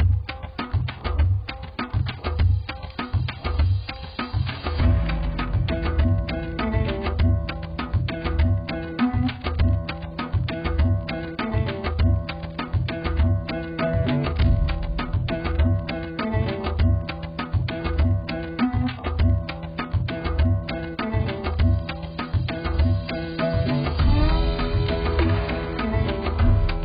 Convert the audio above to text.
(no speech)